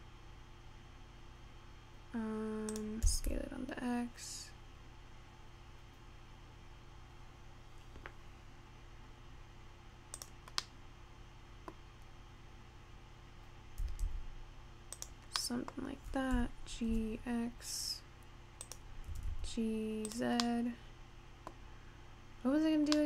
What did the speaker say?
Scale it on the X. Something like that. GX, GZ. What was I gonna do